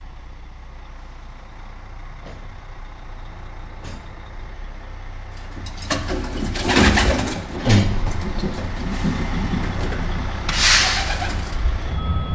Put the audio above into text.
(no speech)